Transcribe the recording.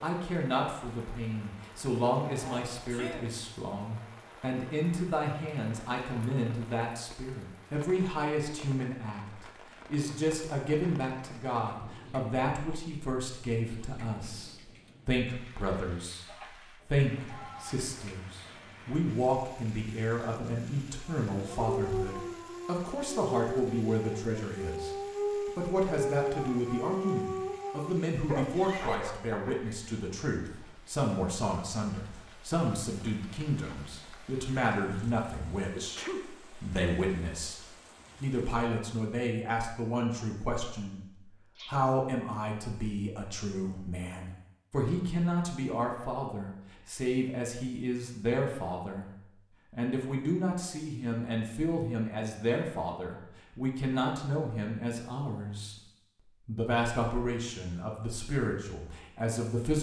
I care not for the pain, so long as my spirit is strong. And into thy hands I commend that spirit. Every highest human act is just a giving back to God of that which he first gave to us. Think, brothers. Think, sisters. We walk in the air of an eternal fatherhood. Of course the heart will be where the treasure is. But what has that to do with the argument? Of the men who before Christ bear witness to the truth, some were sawn asunder, some subdued kingdoms, which mattered nothing which they witnessed. Neither Pilate nor they asked the one true question, how am I to be a true man? For he cannot be our Father, save as he is their Father. And if we do not see him and feel him as their Father, we cannot know him as ours. The vast operation of the spiritual, as of the physical,